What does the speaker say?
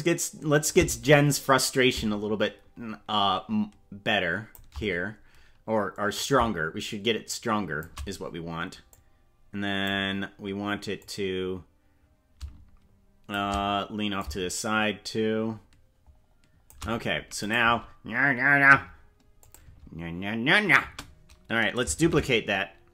let's get Jen's frustration a little bit better here, or stronger. We should get it stronger is what we want, and then we want it to lean off to the side too. Okay, so now all right, let's duplicate that.